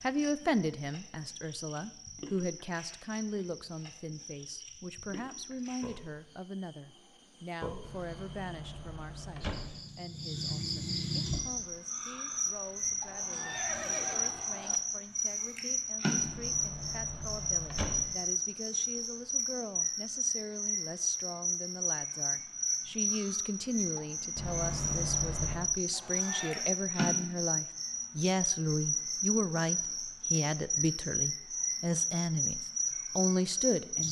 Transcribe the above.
"Have you offended him?" asked Ursula, who had cast kindly looks on the thin face, which perhaps reminded her of another, now forever banished from our sight, and his also. In August, he rose gradually, the first rank for integrity and history and practical ability. That is because she is a little girl, necessarily less strong than the lads are. She used continually to tell us this was the happiest spring she had ever had in her life. "Yes, Louis, you were right," he added bitterly, as enemies only stood and